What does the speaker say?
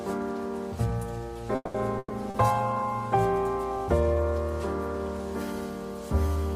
(no speech)